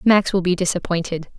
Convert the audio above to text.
Max will be disappointed.